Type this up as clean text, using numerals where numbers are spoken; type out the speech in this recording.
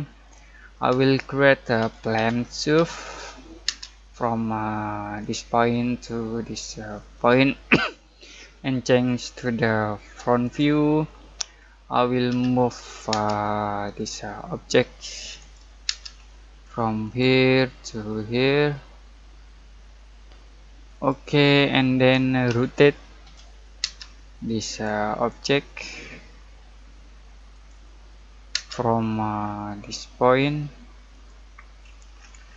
I will create a plane surf from this point to this point and change to the front view. I will move this object from here to here. Okay, and then rotate this object from this point